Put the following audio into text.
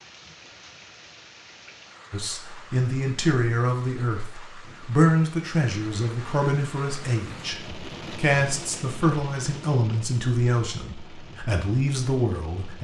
In the interior of the earth burns the treasures of the Carboniferous age, casts the fertilizing elements into the ocean, and leaves the world